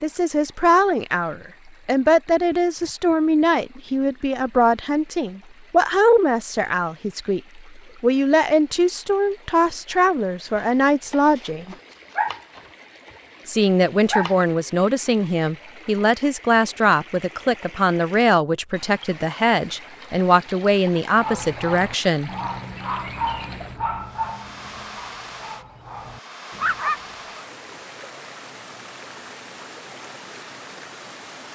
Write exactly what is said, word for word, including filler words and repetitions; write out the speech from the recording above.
This is his prowling hour, and but that it is a stormy night he would be abroad hunting. What ho, Master Owl!" he squeaked. "Will you let in two storm-tossed travelers for a night's lodging?" Seeing that Winterbourne was noticing him, he let his glass drop with a click upon the rail which protected the hedge, and walked away in the opposite direction.